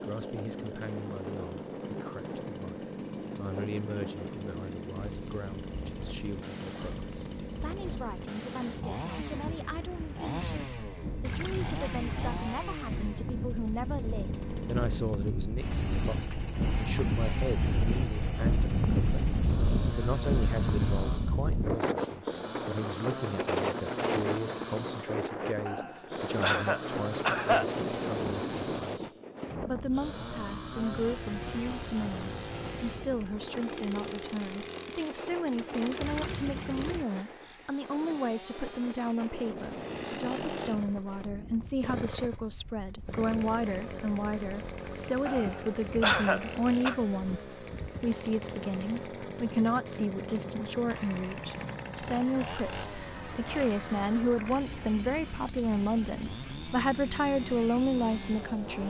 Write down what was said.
Grasping his companion by the arm, he crept to the right, finally emerging from behind a rise of ground which had shielded their progress. Fanning's writings have understood how to marry idle intentions, the stories of events that never happened to people who never lived. Then I saw that it was Nix in the bottle, and shook my head with meaning and perplexity. But not only had he advanced quite noiselessly, but he was looking at me with that curious, concentrated gaze which I had not twice before since coming into this house. But the months passed and grew from few to many, and still her strength did not return. I think of so many things and I want to make them real, and the only way is to put them down on paper. Drop a stone in the water and see how the circles spread, growing wider and wider. So it is with a good deed or an evil one. We see its beginning. We cannot see what distant shore it may reach. Samuel Crisp, a curious man who had once been very popular in London, but had retired to a lonely life in the country